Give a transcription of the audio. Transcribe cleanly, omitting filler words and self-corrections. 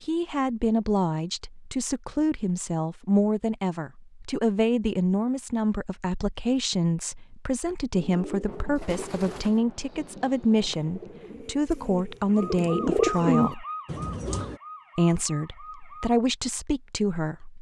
He had been obliged to seclude himself more than ever, to evade the enormous number of applications presented to him for the purpose of obtaining tickets of admission to the court on the day of trial. Answered that I wished to speak to her.